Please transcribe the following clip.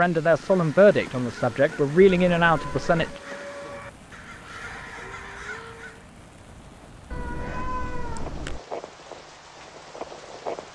render their solemn verdict on the subject were reeling in and out of the Senate.